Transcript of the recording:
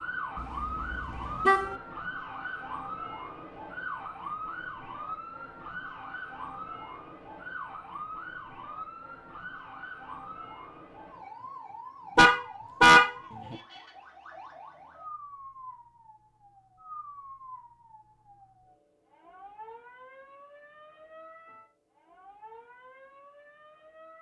(no speech)